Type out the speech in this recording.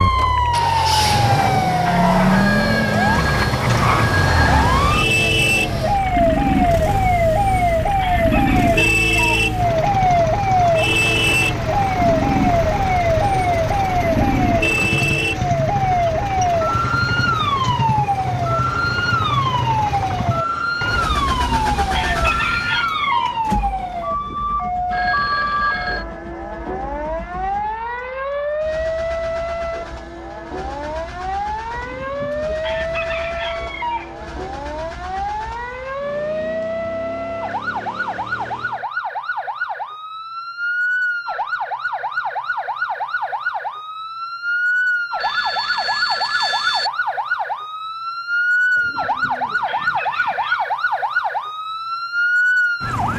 (no speech)